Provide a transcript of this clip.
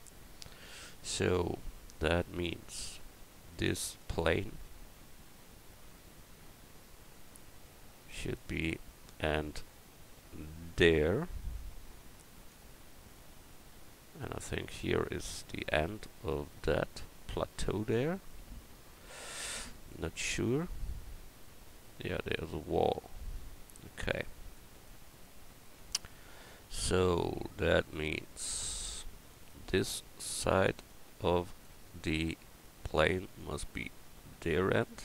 So that means this plane should be and there, and I think here is the end of that plateau there. Not sure. Yeah, there's a wall. Okay. So that means this side of the plane must be their end.